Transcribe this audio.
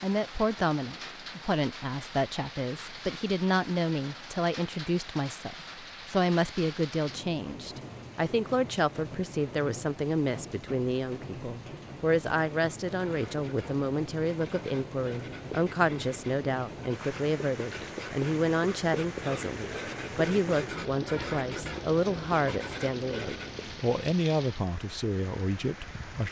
I met poor Dominic. What an ass that chap is. But he did not know me till I introduced myself, so I must be a good deal changed. I think Lord Chelford perceived there was something amiss between the young people, for his eye rested on Rachel with a momentary look of inquiry, unconscious no doubt, and quickly averted, and he went on chatting pleasantly. But he looked, once or twice, a little hard at Stanley Lake. Or any other part of Syria or Egypt, I